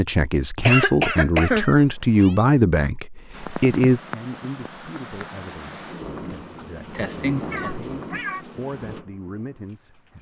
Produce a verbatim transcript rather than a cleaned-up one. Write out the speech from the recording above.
The check is canceled and returned to you by the bank. It is an indisputable evidence. Testing. Testing. Or that the remittance